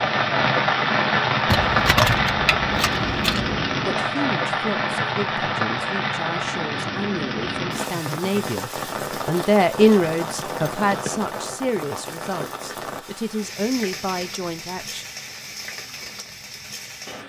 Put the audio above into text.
But huge flocks of wood pigeons reach our shores annually from Scandinavia, and their inroads have had such serious results that it is only by joint action